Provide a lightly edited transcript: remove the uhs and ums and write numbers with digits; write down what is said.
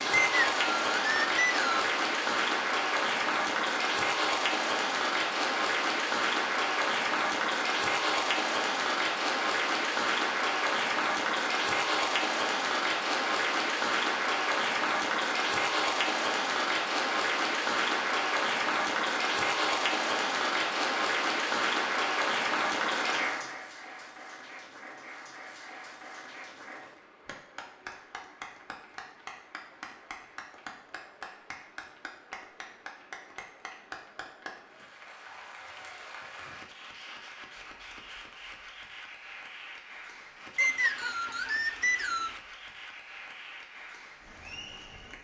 (no speech)